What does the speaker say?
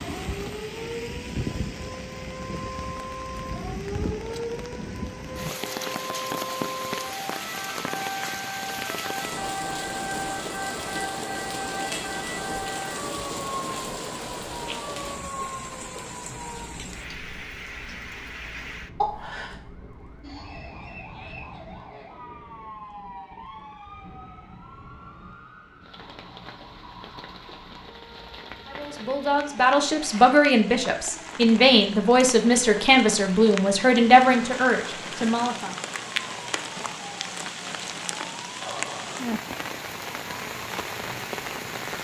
Bulldogs, battleships, buggery, and bishops. In vain, the voice of Mr. Canvasser Bloom was heard endeavoring to urge, to mollify.